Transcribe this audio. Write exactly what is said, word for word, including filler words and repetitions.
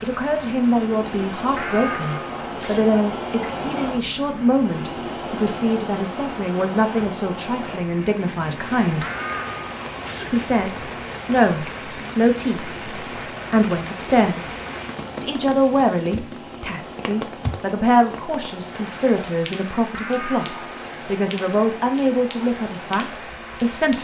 It occurred to him that he ought to be heartbroken, but in an exceedingly short moment he perceived that his suffering was nothing of so trifling and dignified kind. He said, "No, no tea," and went upstairs. Each other warily, tacitly, like a pair of cautious conspirators in a profitable plot, because they were both unable to look at a fact, a sentence,